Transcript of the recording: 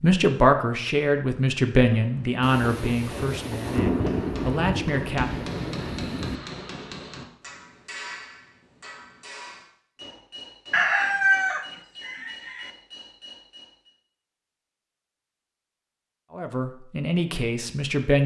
Mr. Barker shared with Mr. Benyon the honor of being first man in, a Latchmere captain. However, in any case, Mr. Benyon